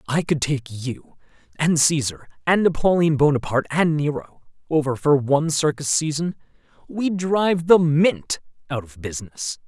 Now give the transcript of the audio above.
I could take you, and Caesar, and Napoleon Bonaparte, and Nero over for one circus season. We'd drive the mint out of business.